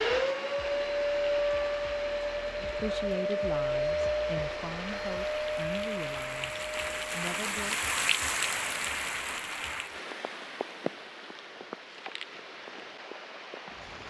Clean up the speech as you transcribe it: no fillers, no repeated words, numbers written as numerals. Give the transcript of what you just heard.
Appreciated lives and fond hope unrealized, never built.